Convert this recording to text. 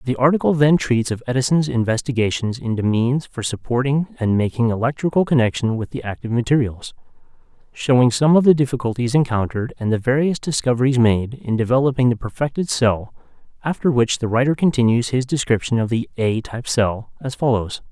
The article then treats of Edison's investigations into means for supporting and making electrical connection with the active materials, showing some of the difficulties encountered and the various discoveries made in developing the perfected cell, after which the writer continues his description of the A-type cell as follows.